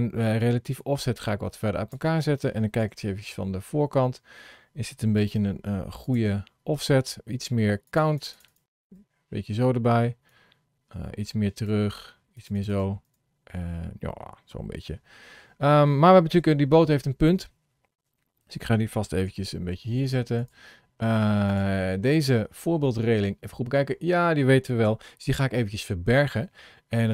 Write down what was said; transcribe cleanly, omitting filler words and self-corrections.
relatief offset ga ik wat verder uit elkaar zetten. En dan kijk ik even van de voorkant. Is dit een beetje een goede offset? Iets meer count. Een beetje zo erbij. Iets meer terug. Iets meer zo. Ja, zo'n beetje. Maar we hebben natuurlijk, die boot heeft een punt. Dus ik ga die vast eventjes een beetje hier zetten. Deze voorbeeldreling, even goed bekijken. Ja, die weten we wel. Dus die ga ik eventjes verbergen. En